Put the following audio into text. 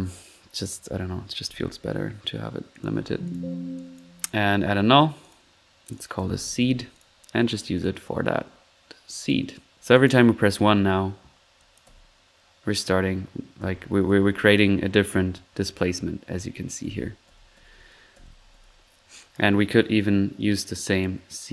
I don't know, it just feels better to have it limited. And add a null. It's called a seed, and just use it for that seed. So every time we press 1 now, we're starting, like we're creating a different displacement, as you can see here. And we could even use the same seed